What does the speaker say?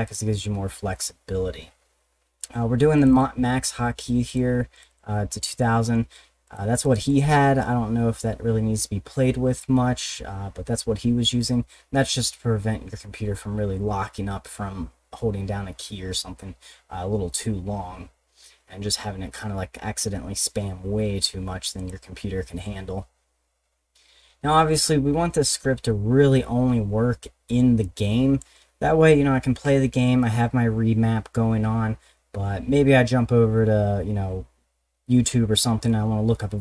because it gives you more flexibility. We're doing the max hotkey here to 2000. That's what he had. I don't know if that really needs to be played with much, but that's what he was using. That's just to prevent your computer from really locking up from holding down a key or something a little too long, and just having it kind of like accidentally spam way too much than your computer can handle. Now obviously we want this script to really only work in the game. That way, you know, I can play the game, I have my remap going on, but maybe I jump over to, you know, YouTube or something, I want to look up a